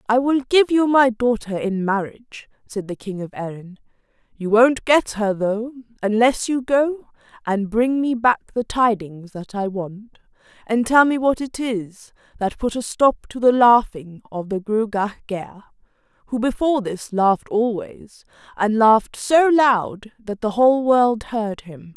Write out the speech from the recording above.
"I will give you my daughter in marriage," said the king of Erin. "You won't get her, though, unless you go and bring me back the tidings that I want, and tell me what it is that put a stop to the laughing of the Gruagach Gaire, who before this laughed always, and laughed so loud that the whole world heard him."